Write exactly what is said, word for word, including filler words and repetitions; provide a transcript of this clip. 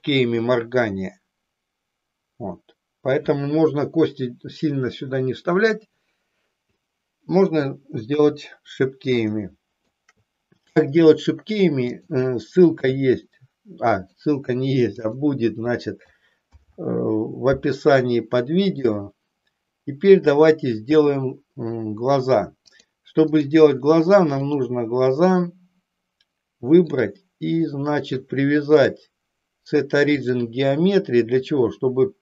кеями моргания. Вот. Поэтому можно кости сильно сюда не вставлять. Можно сделать шипкеями. Как делать шипкеями? Ссылка есть. А, ссылка не есть, а будет, значит, в описании под видео. Теперь давайте сделаем глаза. Чтобы сделать глаза, нам нужно глаза выбрать и, значит, привязать Set Origin Geometry. Для чего? Чтобы